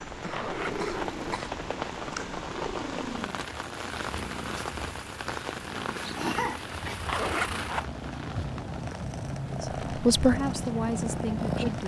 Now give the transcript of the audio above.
Was perhaps the wisest thing he could do.